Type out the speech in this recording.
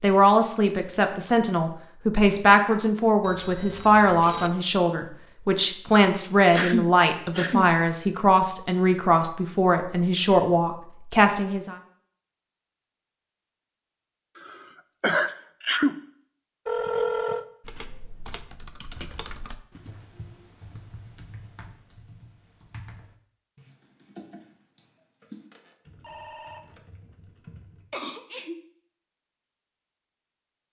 They were all asleep except the sentinel, who paced backwards and forwards with his firelock on his shoulder, which glanced red in the light of the fire as he crossed and recrossed before it in his short walk, casting his eye.